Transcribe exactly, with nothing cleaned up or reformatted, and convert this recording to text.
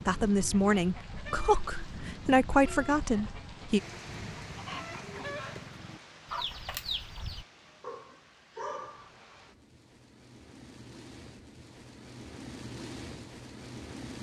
Got them this morning. Cook! And I'd quite forgotten. He...